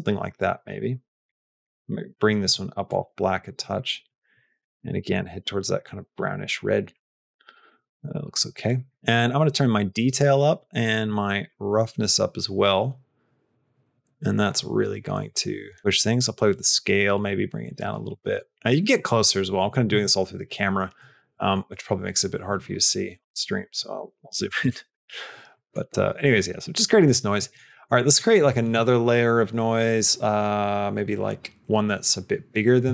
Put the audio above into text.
Something like that, maybe. Bring this one up off black a touch. And again, head towards that kind of brownish red. That looks okay. And I'm going to turn my detail up and my roughness up as well. And that's really going to push things. I'll play with the scale, maybe bring it down a little bit. You can get closer as well. I'm kind of doing this all through the camera, which probably makes it a bit hard for you to see stream. So I'll zoom in. But anyways, yeah, so just creating this noise. All right, let's create like another layer of noise, maybe like one that's a bit bigger than